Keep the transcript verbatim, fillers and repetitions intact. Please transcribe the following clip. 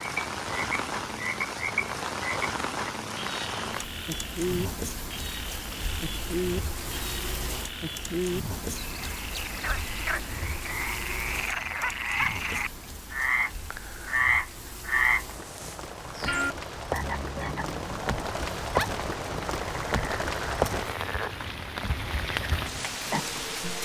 (no speech)